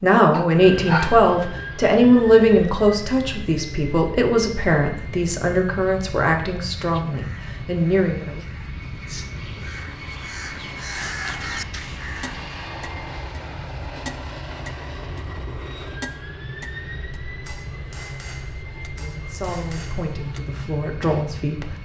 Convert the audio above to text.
Now, in 1812, to anyone living in close touch with these people, it was apparent that these undercurrents were acting strongly and nearing their limits. Solemnly pointing to the floor at Droll's feet.